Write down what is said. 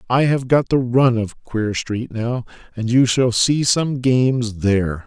I have got the run of Queer Street now, and you shall see some games there.